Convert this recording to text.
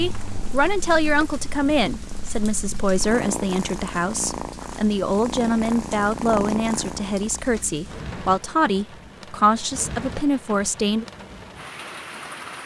"Run and tell your uncle to come in," said Mrs. Poyser as they entered the house, and the old gentleman bowed low in answer to Hetty's curtsy, while Totty, conscious of a pinafore stained